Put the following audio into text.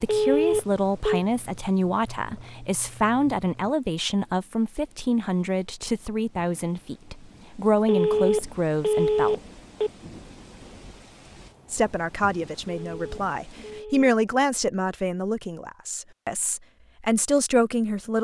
The curious little Pinus attenuata is found at an elevation of from 1,500 to 3,000 feet, growing in close groves and belts. Stepan Arkadyevitch made no reply. He merely glanced at Matvey in the looking-glass, and still stroking her little